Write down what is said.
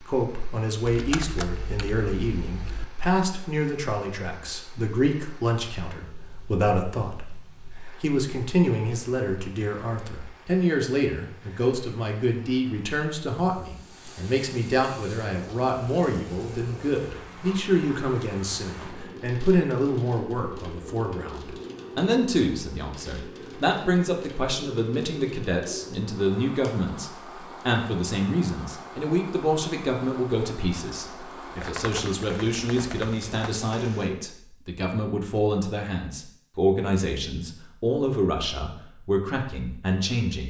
Cope, on his way eastward in the early evening, passed near the trolley tracks the Greek lunch counter without a thought. He was continuing his letter to dear Arthur. 10 years later the ghost of my good deed returns to haunt me, and makes me doubt whether I have wrought more evil than good. Be sure you come again soon, and put in a little more work on the foreground. And then too, said the officer, that brings up the question of admitting the cadets into the new government. And for the same reasons, in a week the Bolshevik government will go to pieces. If the socialist revolutionaries could only stand aside and wait, the government would fall into their hands. Organizations all over Russia were cracking and changing.